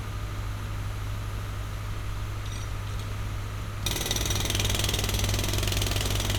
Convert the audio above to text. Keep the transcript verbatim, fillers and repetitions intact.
(no speech)